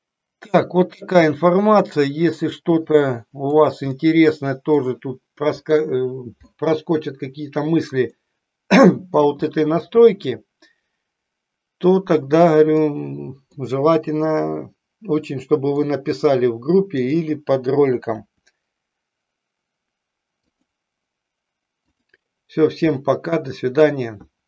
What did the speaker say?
Так, вот такая информация. Если что-то у вас интересное, тоже тут проскочат какие-то мысли по вот этой настройке, то тогда, говорю, желательно очень, чтобы вы написали в группе или под роликом. Все, всем пока, до свидания.